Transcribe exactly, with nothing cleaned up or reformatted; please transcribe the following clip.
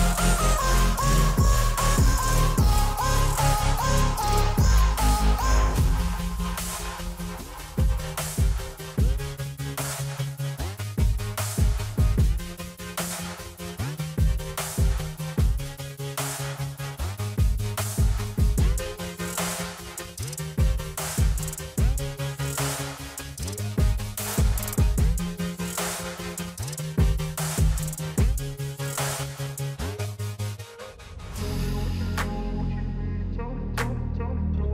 (no speech)